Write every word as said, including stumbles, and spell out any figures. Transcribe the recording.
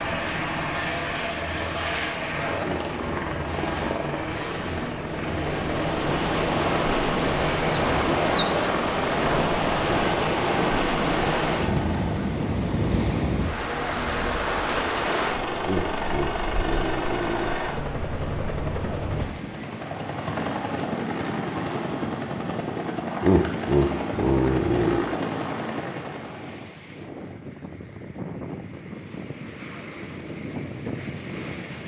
(no speech)